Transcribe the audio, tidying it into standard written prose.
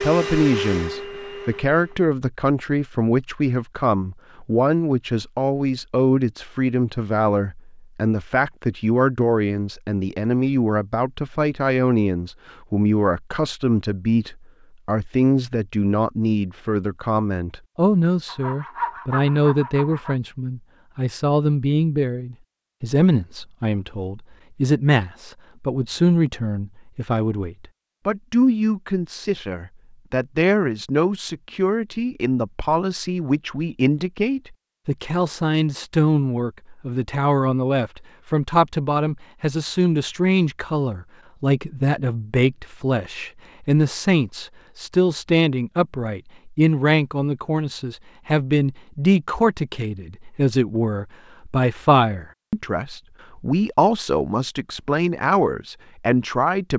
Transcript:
Peloponnesians, the character of the country from which we have come, one which has always owed its freedom to valor, and the fact that you are Dorians, and the enemy you are about to fight Ionians, whom you are accustomed to beat, are things that do not need further comment. Oh, no, sir, but I know that they were Frenchmen. I saw them being buried. His Eminence, I am told, is at Mass, but would soon return if I would wait. But do you consider that there is no security in the policy which we indicate? The calcined stonework of the tower on the left, from top to bottom, has assumed a strange color, like that of baked flesh, and the saints, still standing upright in rank on the cornices, have been decorticated, as it were, by fire. Interest, we also must explain ours, and try to